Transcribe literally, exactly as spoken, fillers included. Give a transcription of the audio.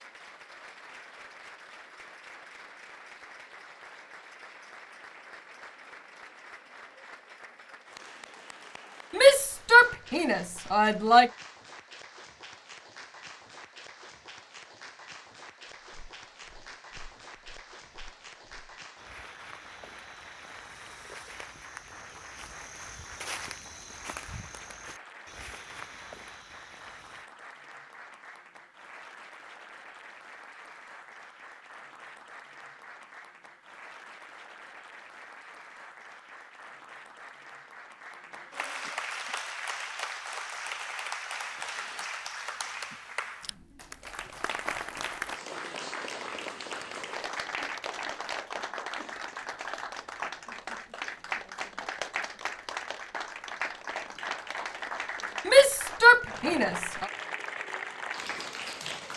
Mister Penis, I'd like... Mister Penis.